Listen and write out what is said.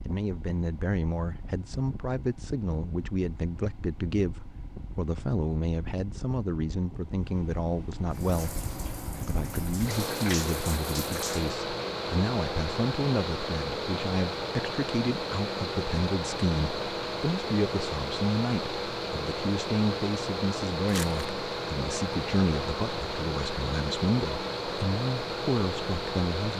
It may have been that Barrymore had some private signal which we had neglected to give, or the fellow may have had some other reason for thinking that all was not well. But I could read the tears upon his wicked face. And now I pass on to another thread, which I have extricated out of the tangled skein. The mystery of the sobs in the night, of the tear-stained face of Mrs. Barrymore, and the secret journey of the butler to the western lattice window. And now, horror-struck, then has